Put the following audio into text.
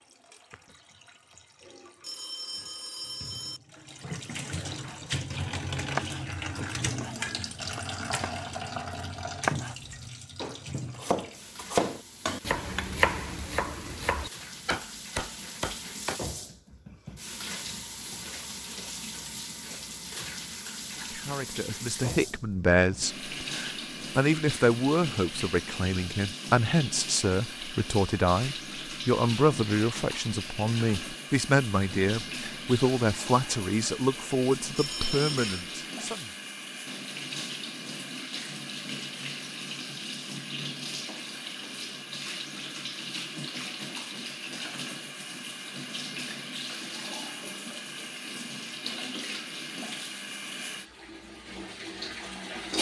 Character as Mr. Hickman bears, and even if there were hopes of reclaiming him, and hence, sir, retorted I, your unbrotherly reflections upon me. These men, my dear, with all their flatteries, look forward to the permanent.